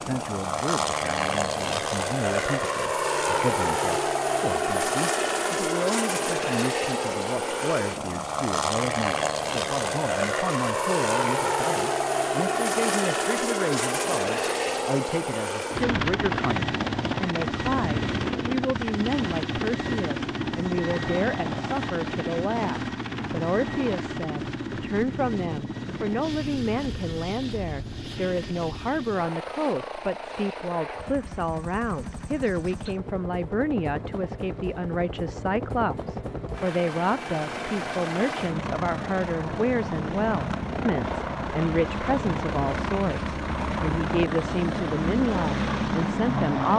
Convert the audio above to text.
但是我不是不想让那个continue your temperature. Good for yourself. Well, Dusty, if it were only the section in this country to watch boys do as well as my father and upon my soul I use it better. And if they gave me a streak of the raise of the stars, I'd take it as a still greater kindness. In their pride, we will be men like Perseus, and we will bear and suffer to the last. But Orpheus said, turn from them, for no living man can land there. There is no harbor on the coast, but steep-walled cliffs all round. Hither we came from Liburnia to escape the unrighteous Cyclops, for they robbed us, peaceful merchants, of our hard-earned wares and wealth, and rich presents of all sorts. And he gave the same to the Minyan, and sent them all